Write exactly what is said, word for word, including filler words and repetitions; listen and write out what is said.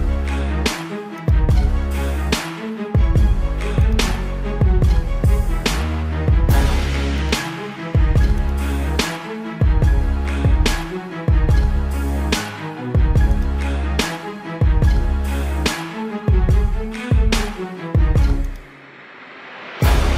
(no speech)